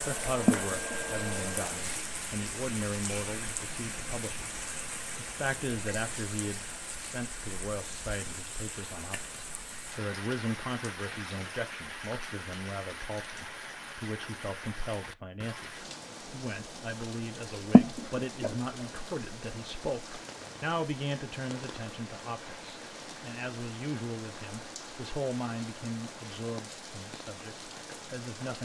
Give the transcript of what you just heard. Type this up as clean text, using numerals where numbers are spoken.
first part of the work having been done, and the ordinary mortal would proceed to publish it. The fact is that after he had sent to the Royal Society his papers on optics, there had arisen controversies and objections, most of them rather paltry, to which he felt compelled to find answers. He went, I believe, as a Whig, but it is not recorded that he spoke. Now began to turn his attention to optics, and as was usual with him, his whole mind became absorbed in the subject, as if nothing